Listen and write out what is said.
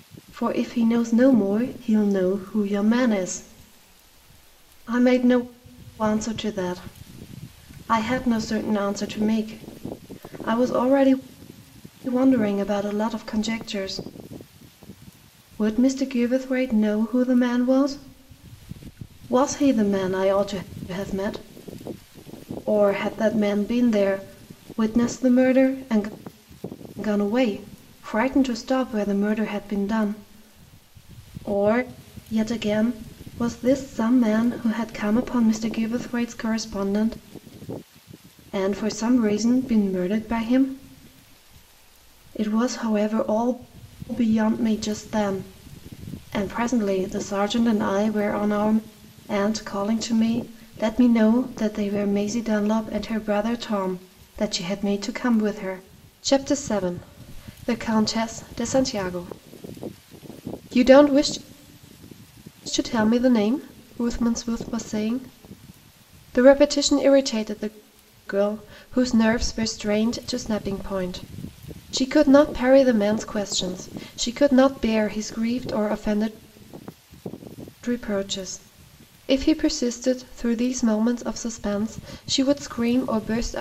For if he knows no more, he'll know who your man is." I made no answer to that. I had no certain answer to make. I was already wondering about a lot of conjectures. Would Mr. Gilverthwaite know who the man was? Was he the man I ought to have met? Or had that man been there, witnessed the murder, and gone away, frightened to stop where the murder had been done? Or, yet again, was this some man who had come upon Mr. Gilverthwaite's correspondent, and for some reason been murdered by him? It was, however, all beyond me just then, and presently the sergeant and I were on our and, calling to me, let me know that they were Maisie Dunlop and her brother Tom, that she had made to come with her. Chapter 7. The Countess de Santiago. "You don't wish to tell me the name?" Ruthven Smith was saying. The repetition irritated the girl, whose nerves were strained to snapping point. She could not parry the man's questions. She could not bear his grieved or offended reproaches. If he persisted through these moments of suspense, she would scream or burst